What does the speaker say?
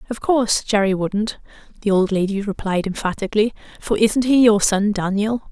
"Of course, Jerry wouldn't," the old lady replied emphatically, "for isn't he your son Daniel?"